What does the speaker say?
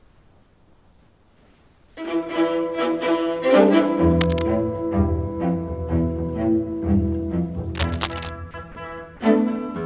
(no speech)